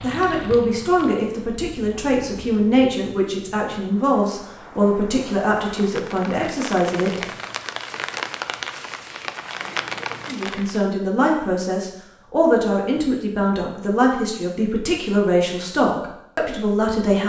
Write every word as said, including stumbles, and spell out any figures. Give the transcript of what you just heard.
The habit will be stronger if the particular traits of human nature which its action involves, or the particular aptitudes that find exercise in it, are concerned in the life process, or that are intimately bound up with the life history of the particular racial stock. Reputable latter-day